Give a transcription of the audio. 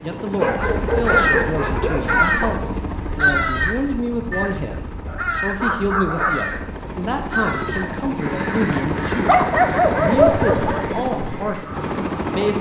Get the book, still she throws it to me. Help! Yes, you wounded me with one hand, so he healed me with the other. From that time became comforted at Indians' chiefs. Me with her, all a farce face